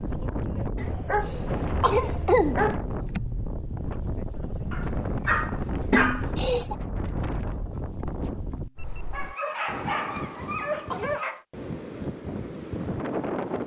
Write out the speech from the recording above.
(no speech)